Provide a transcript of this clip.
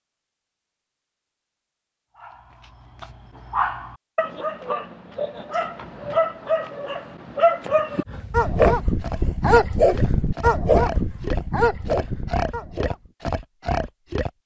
(no speech)